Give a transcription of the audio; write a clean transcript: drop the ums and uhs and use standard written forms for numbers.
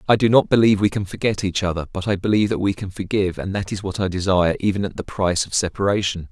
I do not believe we can forget each other, but I believe that we can forgive, and that is what I desire, even at the price of separation.